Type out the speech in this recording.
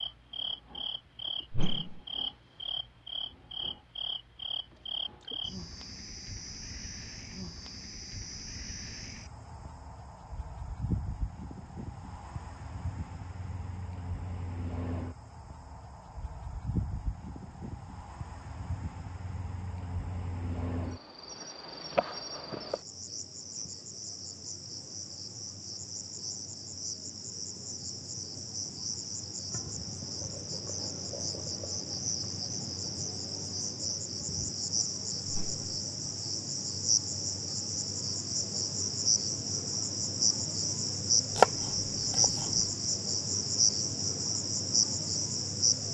(no speech)